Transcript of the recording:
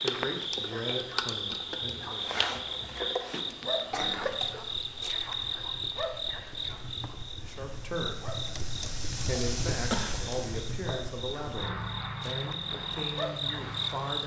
Sharp turn, and in fact, all the appearance of a labyrinth. Then the cane moved far